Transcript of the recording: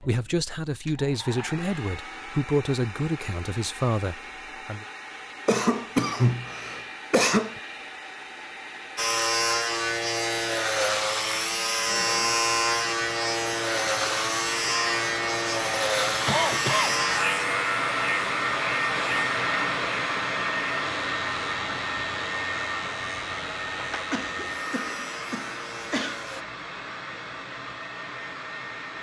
We have just had a few days' visit from Edward, who brought us a good account of his father.